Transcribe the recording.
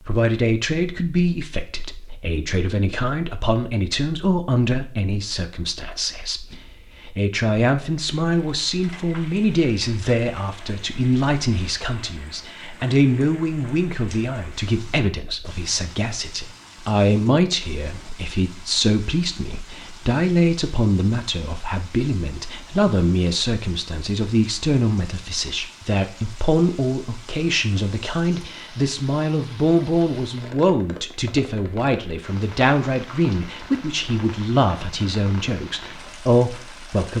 provided a trade could be effected, a trade of any kind, upon any terms, or under any circumstances. A triumphant smile was seen for many days thereafter to enlighten his countenance, and a knowing wink of the eye to give evidence of his sagacity. I might here, if it so pleased me, dilate upon the matter of habiliment and other mere circumstances of the external metaphysician, that upon all occasions of the kind the smile of Bourbon was wont to differ widely from the downright grin with which he would laugh at his own jokes, or welcome